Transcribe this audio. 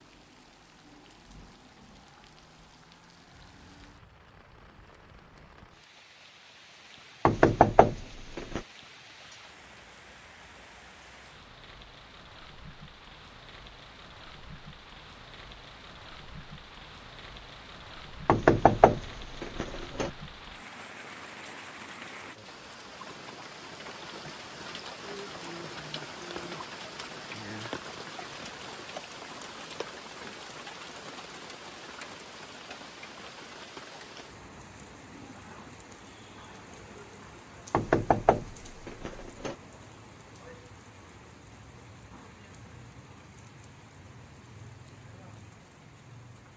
(no speech)